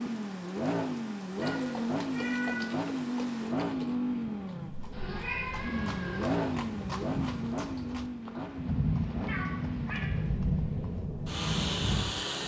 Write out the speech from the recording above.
(no speech)